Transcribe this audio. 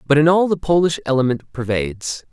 but in all the Polish element pervades.